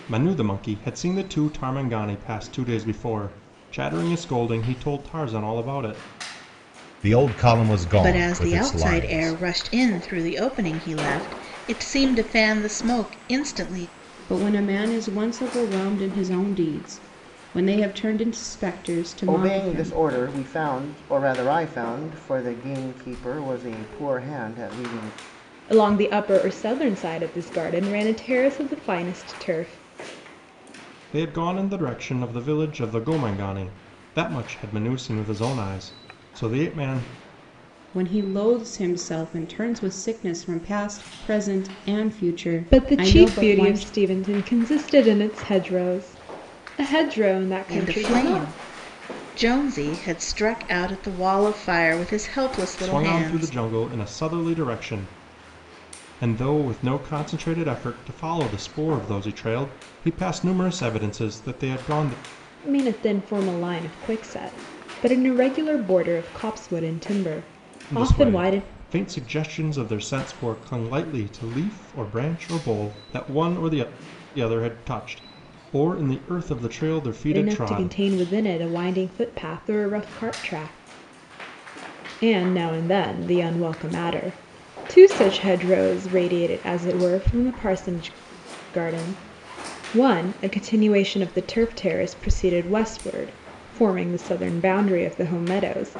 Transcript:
Manu the monkey had seen the two Tarmangani pass 2 days before. Chattering and scolding, he told Tarzan all about it. The old column was gone. But as the outside air rushed in through the opening he left, it seemed to fan the smoke instantly. But when a man is once overwhelmed in his own deeds, when they have turned into specters to mock him... Obeying this order, we found, or rather I found, for the gamekeeper was a poor hand at leading. Along the upper or southern side of this garden ran a terrace of the finest turf. They had gone in the direction of the village of the Gomangani. That much had Manu seen with his own eyes. So the ape-man, when he loathes himself and turns with sickness from past, present, and future... But the chief beauty of Steventon consisted in its hedgerows. A hedgerow in that country. And a flame. Jonesy had struck out at the wall of fire with his helpless little hands. Swung on through the jungle in a southerly direction. And though with no concentrated effort to follow the spoor of those he trailed, he passed numerous evidences that they had gone... I mean a thin formal line of quickset, but an irregular border of copsewood and timber, often widened. Faint suggestions of their scent spoor clung lightly to leaf or branch or bole that one or the other had touched, or in the earth of the trail their feet had trod. Enough to contain within it a winding footpath or a rough cart track. And now and then the unwelcome adder. 2 such hedgerows radiated, as it were, from the parsonage garden. One, a continuation of the turf terrace, proceeded westward, forming the southern boundary of the home meadows,